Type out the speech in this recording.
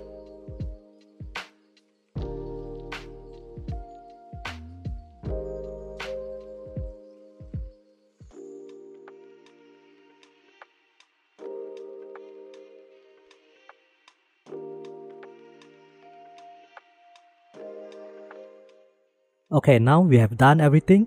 Okay, now we have done everything.